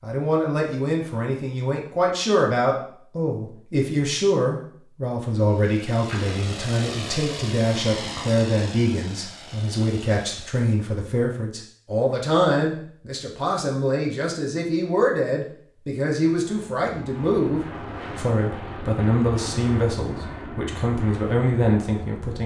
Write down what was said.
I don't want to let you in for anything you ain't quite sure about. Oh, if you're sure. Ralph was already calculating the time it would take to dash up to Claire Van Degen's on his way to catch the train for the Fairfords. All the time, Mr. Possum lay just as if he were dead, because he was too frightened to move. Followed by the numberless steam vessels, which companies were only then thinking of putting